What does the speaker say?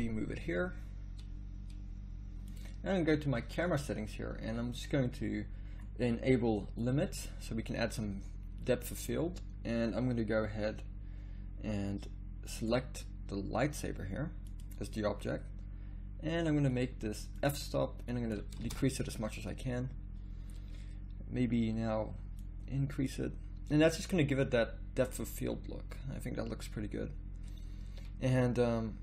move it here. And I'm going to go to my camera settings here, and I'm just going to enable limits so we can add some depth of field. And I'm going to go ahead and select the lightsaber here as the object, and I'm going to make this f-stop, and I'm going to decrease it as much as I can. Maybe now increase it, and that's just going to give it that depth of field look. I think that looks pretty good. And